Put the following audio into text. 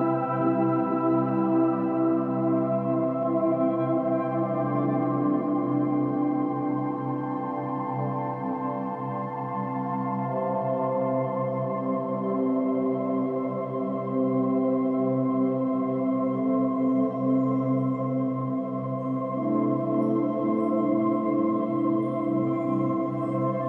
(no speech)